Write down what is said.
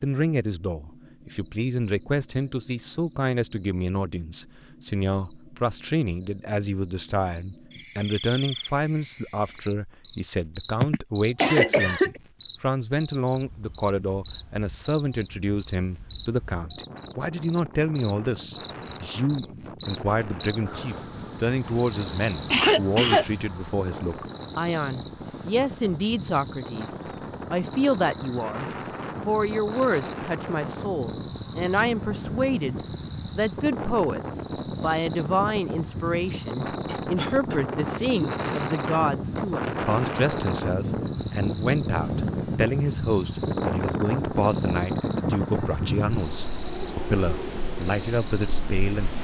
then ring at his door, if you please, and request him to be so kind as to give me an audience." Signor Pastrini did as he was desired, and returning 5 minutes after, he said, "The Count awaits your Excellency." Franz went along the corridor, and a servant introduced him to the Count. "Why did you not tell me all this, you?" inquired the brigand chief, turning towards his men, who all retreated before his look. Ion: "Yes, indeed, Socrates, I feel that you are, for your words touch my soul, and I am persuaded that good poets, by a divine inspiration, interpret the things of the gods to us." Franz dressed himself and went out, telling his host that he was going to pass the night at the Duke of Bracciano's. A pillar, lighted up with its pale and